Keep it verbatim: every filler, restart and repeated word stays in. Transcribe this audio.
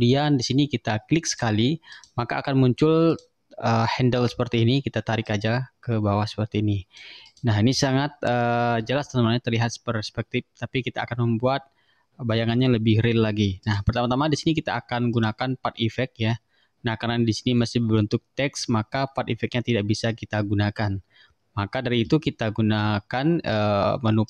Kemudian di sini kita klik sekali, maka akan muncul uh, handle seperti ini. Kita tarik aja ke bawah seperti ini. Nah, ini sangat uh, jelas teman-teman, terlihat perspektif, tapi kita akan membuat bayangannya lebih real lagi. Nah, pertama-tama di sini kita akan gunakan path effect ya. Nah, karena di sini masih berbentuk teks, maka path effect-nya tidak bisa kita gunakan. Maka dari itu kita gunakan uh, menu